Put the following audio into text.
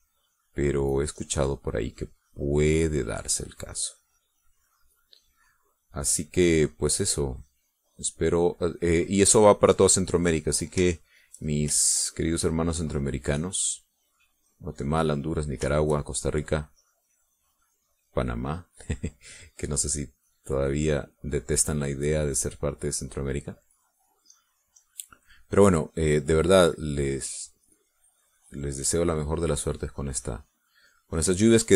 pero he escuchado por ahí que puede darse el caso. Así que, pues eso, espero, y eso va para toda Centroamérica, así que mis queridos hermanos centroamericanos, Guatemala, Honduras, Nicaragua, Costa Rica, Panamá, que no sé si todavía detestan la idea de ser parte de Centroamérica. Pero bueno, de verdad les deseo la mejor de las suertes con estas lluvias que